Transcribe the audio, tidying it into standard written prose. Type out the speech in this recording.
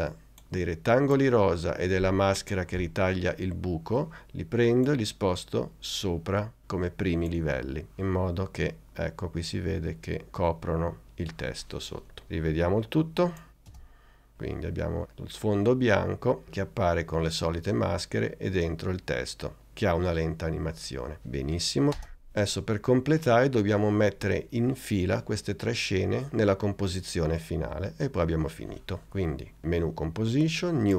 dei rettangoli rosa e della maschera che ritaglia il buco, li prendo e li sposto sopra come primi livelli, in modo che, ecco, qui si vede che coprono il testo sotto. Rivediamo il tutto. Quindi abbiamo lo sfondo bianco che appare con le solite maschere e dentro il testo che ha una lenta animazione. Benissimo. Adesso per completare dobbiamo mettere in fila queste 3 scene nella composizione finale e poi abbiamo finito. Quindi menu composition, new